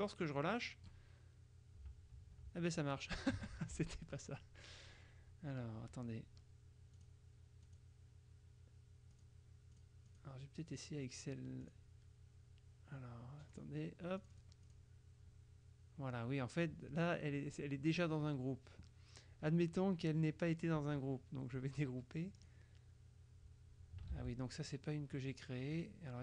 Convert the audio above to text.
Lorsque je relâche, eh ben ça marche. C'était pas ça. Alors, attendez. Alors, j'ai peut-être essayé avec celle... Alors, attendez, hop. Voilà, oui, en fait, là, elle est déjà dans un groupe. Admettons qu'elle n'ait pas été dans un groupe. Donc, je vais dégrouper. Ah oui, donc ça, c'est pas une que j'ai créée. Alors,